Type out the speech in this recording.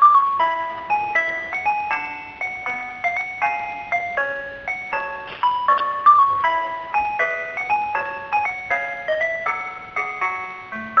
(no speech)